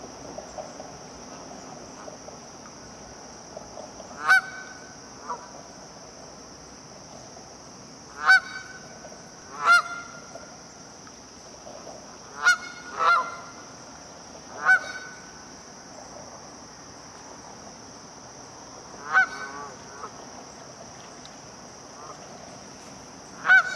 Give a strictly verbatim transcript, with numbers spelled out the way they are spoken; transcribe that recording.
(no speech)